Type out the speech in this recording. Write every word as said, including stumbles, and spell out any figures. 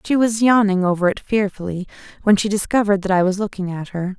She was yawning over it fearfully when she discovered that I was looking at her.